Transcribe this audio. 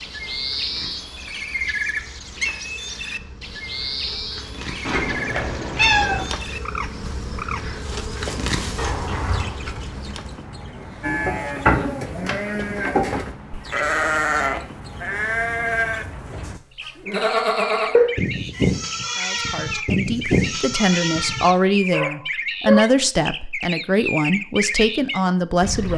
Child's heart and deepen the tenderness already there. Another step, and a great one, was taken on the Blessed